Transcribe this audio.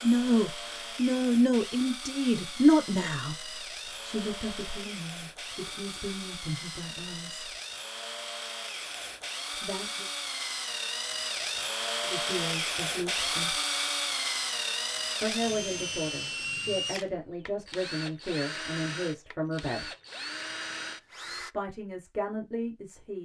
No, no, no, indeed, not now. She looked up at him, the tears beaming from her bright eyes. That was the tears that reached her. Her hair was in disorder. She had evidently just risen in fear and in haste from her bed. Fighting as gallantly as he